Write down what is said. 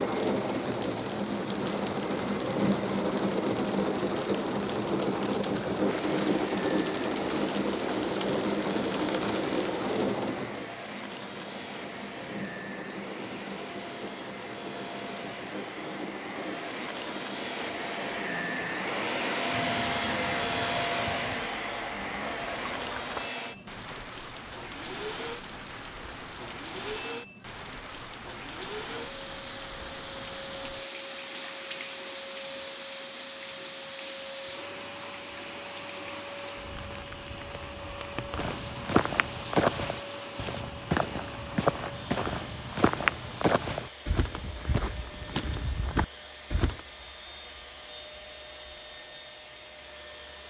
(no speech)